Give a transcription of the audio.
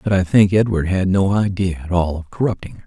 but I think Edward had no idea at all of corrupting